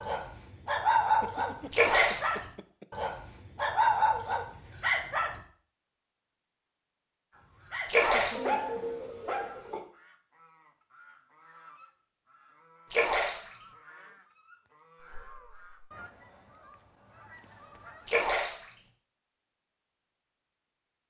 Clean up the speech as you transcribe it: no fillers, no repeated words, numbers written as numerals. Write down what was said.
(no speech)